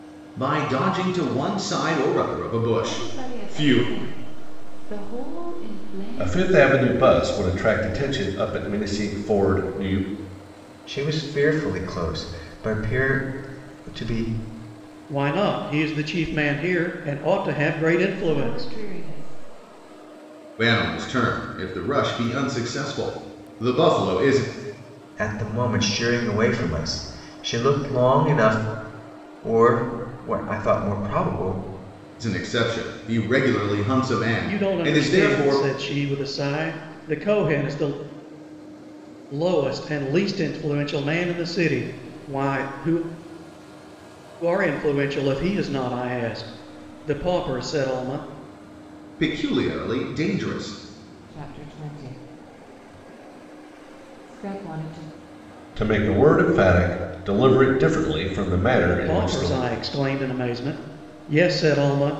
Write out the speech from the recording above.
by dodging to one side or other of a bush. Phew. A Fifth Avenue bus would attract attention up at Minnesink Ford knew. She was fearfully close, but appeared to be... Why not? He is the chief man here and ought to have great influence. Animals turn if the rush be unsuccessful. The buffalo isn't. At the moment sheering away from us. She looked long enough, or what I thought more probable. It's an exception. He regularly hunts a man. You don't understand, said she with a sigh. The Kohen is the lowest and least influential man in the city. Why, who are influential if he is not, I asked. The pauper, said Alma. Peculiarly dangerous. Chapter 20. Scrap wanted to make a word emphatic, deliver it differently from the manner in which the... I exclaimed in amazement. Yes, said Alma,